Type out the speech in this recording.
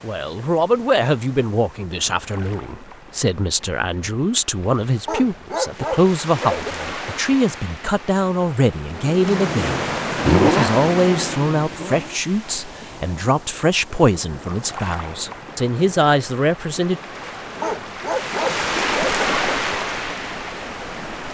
"Well, Robert, where have you been walking this afternoon?" said Mr. Andrews to one of his pupils at the close of a holiday. "The tree has been cut down already again and again. It has always thrown out fresh shoots and dropped fresh poison from its boughs." In his eyes, the represented